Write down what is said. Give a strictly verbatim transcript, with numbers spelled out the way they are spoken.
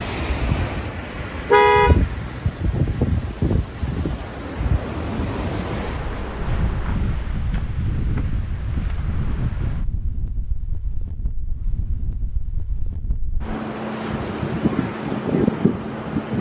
(no speech)